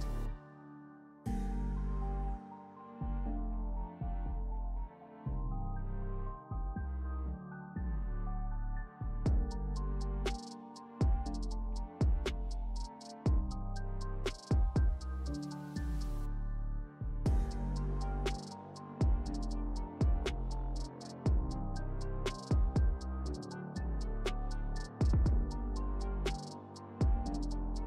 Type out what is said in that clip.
(no speech)